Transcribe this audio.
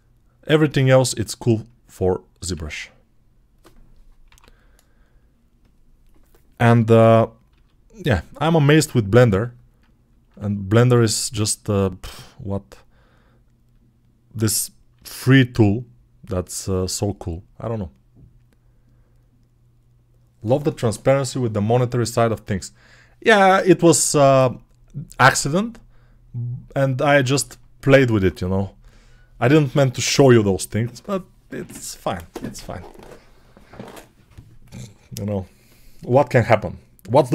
Everything else, it's cool for ZBrush. And yeah, I'm amazed with Blender. And Blender is just this free tool that's so cool. I don't know. Love the transparency with the monetary side of things. Yeah, it was accident, and I just played with it, you know. I didn't meant to show you those things, but it's fine. It's fine. You know, what can happen? What's